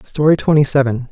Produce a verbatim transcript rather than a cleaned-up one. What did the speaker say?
Story twenty-seven.